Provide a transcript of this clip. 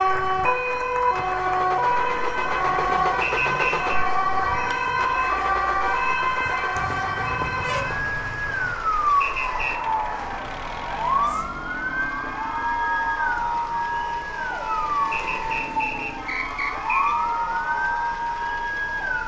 (no speech)